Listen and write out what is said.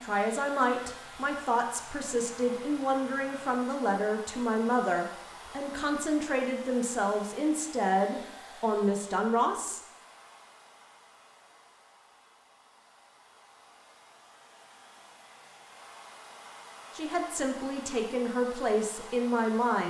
Try as I might, my thoughts persisted in wandering from the letter to my mother and concentrated themselves instead on Miss Dunross, she had simply taken her place in my mind.